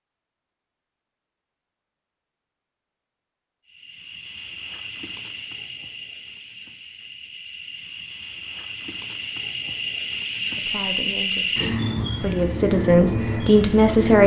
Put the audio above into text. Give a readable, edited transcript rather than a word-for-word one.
Applied immune to brigade of citizens deemed necessary